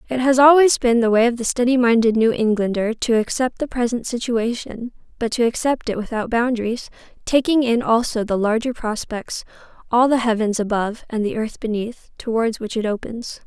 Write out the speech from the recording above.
It has always been the way of the steady-minded New Englander to accept the present situation, but to accept it without boundaries, taking in also the larger prospects, all the heavens above and the earth beneath, towards which it opens.